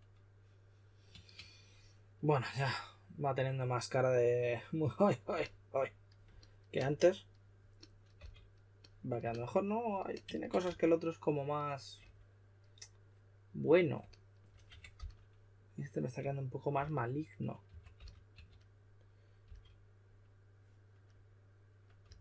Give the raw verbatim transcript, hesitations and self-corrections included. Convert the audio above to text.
Bueno, ya va teniendo más cara de... Uy, uy, uy. Que antes. Va quedando mejor, ¿no? Tiene cosas que el otro es como más... bueno. Y este me está quedando un poco más maligno.